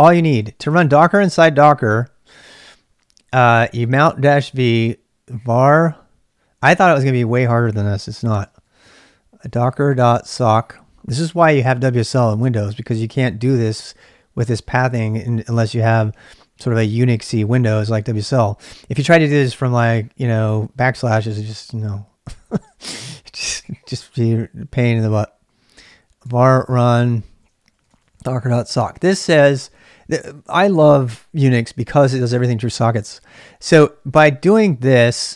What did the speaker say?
all you need. To run Docker inside Docker, you mount -v var. I thought it was going to be way harder than this. It's not. Docker.sock. This is why you have WSL in Windows, because you can't do this with this pathing unless you have sort of a Unixy Windows like WSL. If you try to do this from like, you know, backslashes, it just, you know, just be a pain in the butt. Var run docker.sock. This says, I love Unix because it does everything through sockets. So by doing this,